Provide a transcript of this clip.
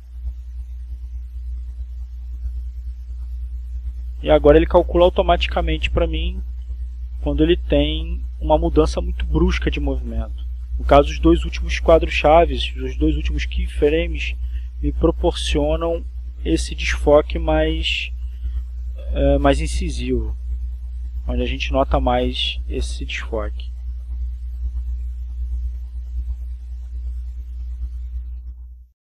E agora ele calcula automaticamente para mim quando ele tem uma mudança muito brusca de movimento. No caso, os dois últimos quadros-chaves, os dois últimos keyframes, me proporcionam esse desfoque mais incisivo, onde a gente nota mais esse desfoque.